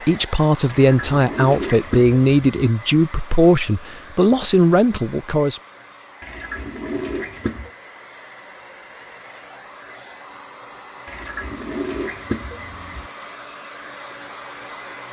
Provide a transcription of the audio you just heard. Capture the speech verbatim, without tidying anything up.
each part of the entire outfit being needed in due proportion, the loss in rental will correspond.